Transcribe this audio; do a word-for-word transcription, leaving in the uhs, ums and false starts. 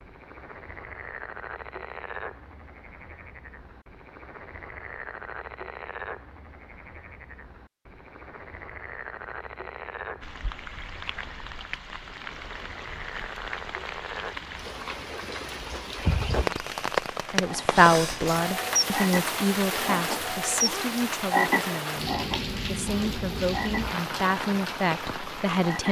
And it was foul blood, within which evil cast persistently troubled his memory, the same provoking and baffling effect that had attended